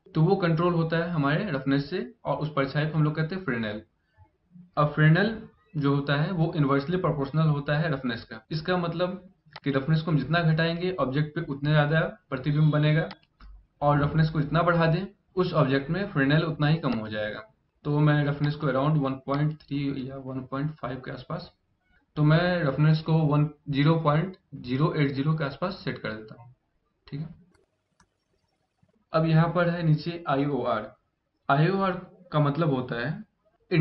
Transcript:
तो वो कंट्रोल होता है हमारे रफनेस से, और उस परछाई को हम लोग कहते हैं फ्रेनेल। अब फ्रेनेल जो होता है वो इनवर्सली प्रोपोर्शनल होता है रफनेस का। इसका मतलब कि रफनेस को हम जितना घटाएंगे ऑब्जेक्ट पे उतने ज़्यादा प्रतिबिंब बनेगा, और रफनेस को जितना बढ़ा दें उस ऑब्जेक्ट में फ्रेनेल उतना ही कम हो जाएगा। तो मैं रफनेस को अराउंड 1.3 या 1.5 के आसपास, तो मैं रफनेस को 0.080 के आसपास सेट कर देता हूँ। ठीक है, अब यहाँ पर है नीचे IOR। IOR का मतलब होता है